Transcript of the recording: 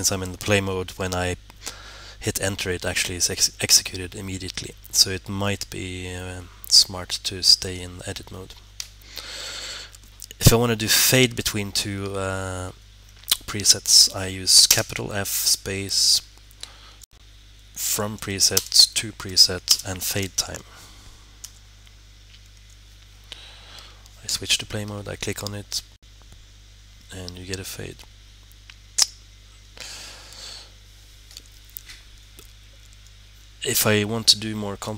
Since I'm in the play mode, when I hit enter it actually is executed immediately, so it might be smart to stay in edit mode. If I want to do fade between two presets, I use capital F space from presets to preset and fade time. I switch to play mode, I click on it, and you get a fade. If I want to do more